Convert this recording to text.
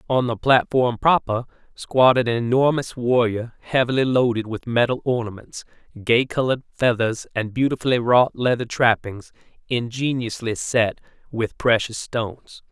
On the platform proper squatted an enormous warrior, heavily loaded with metal ornaments, gay-colored feathers, and beautifully wrought leather trappings, ingeniously set with precious stones.